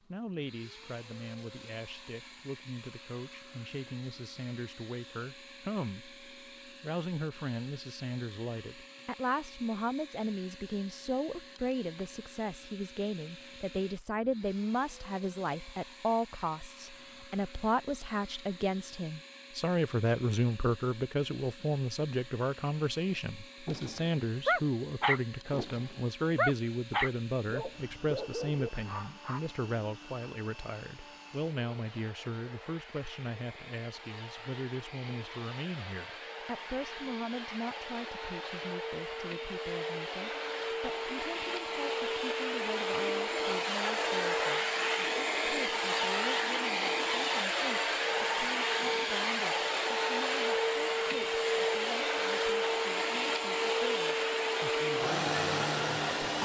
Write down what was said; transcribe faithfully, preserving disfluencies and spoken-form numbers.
"Now, ladies," cried the man with the ash stick, looking into the coach and shaking Missus Sanders to wake her, "come." Rousing her friend, Missus Sanders lighted. At last Mohammed's enemies became so afraid of the success he was gaining that they decided they must have his life at all costs, and a plot was hatched against him. "Sorry for that," resumed Perker, "because it will form the subject of our conversation." Missus Sanders, who, according to custom, was very busy with the bread and butter, expressed the same opinion, and Mister Rattle quietly retired. "Well now, my dear sir, the first question I have to ask is, whether this woman is to remain here?" At first Mohammed did not try to preach his new faith to the people of Mecca, but contented himself with teaching the word of Allah to his new hearers. It took place after the old woman had spoken since the queen cut blinded, so she now had such hope that the rest of the faithful might be fulfilled.